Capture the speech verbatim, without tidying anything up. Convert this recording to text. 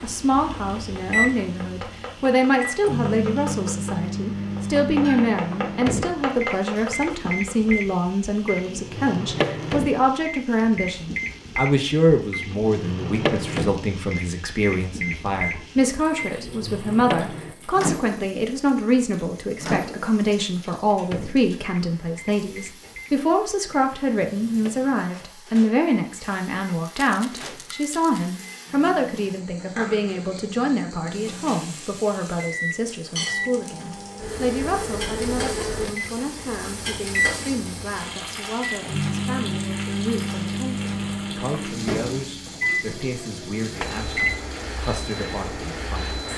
A small house in their own neighborhood, where they might still have Lady Russell's society, still be near Mary, and still have the pleasure of sometimes seeing the lawns and groves of Kellynch, was the object of her ambition. I was sure it was more than the weakness resulting from his experience in the fire. Miss Carteret was with her mother. Consequently, it was not reasonable to expect accommodation for all the three Camden Place ladies. Before Missus Croft had written, he was arrived, and the very next time Anne walked out, she saw him. Her mother could even think of her being able to join their party at home before her brothers and sisters went to school again. Lady Russell had another cousin, Bonnet for being extremely glad that Sir Walter and his family had been moved from the country. Carl and the others, their faces weirdly ashy, clustered upon the fire.